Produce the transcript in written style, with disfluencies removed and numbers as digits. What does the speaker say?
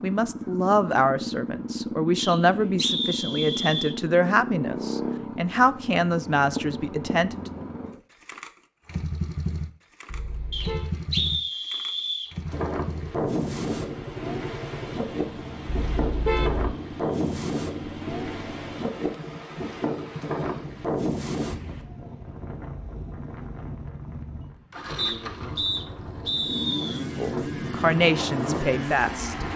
We must love our servants, or we shall never be sufficiently attentive to their happiness. And how can those masters be attentive to them? Carnations pay best.